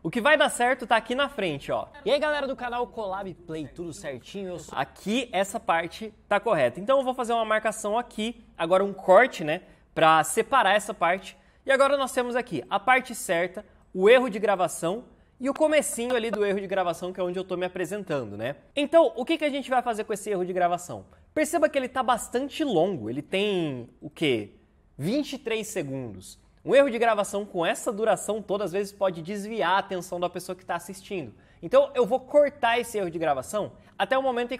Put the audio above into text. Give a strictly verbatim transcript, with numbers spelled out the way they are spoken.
O que vai dar certo tá aqui na frente, ó. E aí, galera do canal Collab Play, tudo certinho? Eu sou... Aqui, essa parte tá correta. Então eu vou fazer uma marcação aqui, agora um corte, né, pra separar essa parte. E agora nós temos aqui a parte certa, o erro de gravação e o comecinho ali do erro de gravação, que é onde eu tô me apresentando, né? Então, o que que a gente vai fazer com esse erro de gravação? Perceba que ele tá bastante longo, ele tem, o quê? vinte e três segundos. Um erro de gravação com essa duração toda, às vezes, pode desviar a atenção da pessoa que está assistindo. Então, eu vou cortar esse erro de gravação até o momento em